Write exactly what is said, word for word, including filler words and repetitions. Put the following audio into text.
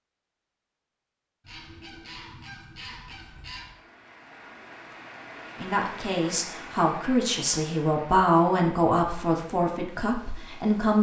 In that case, how courteously he will bow and go up for the forfeit cup, and come